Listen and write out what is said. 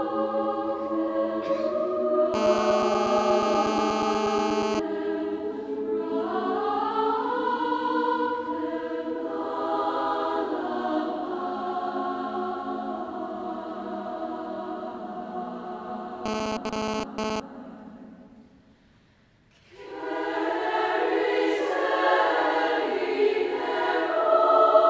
(no speech)